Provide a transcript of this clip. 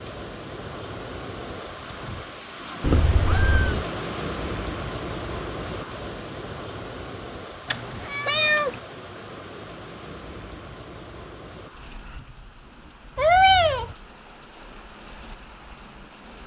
(no speech)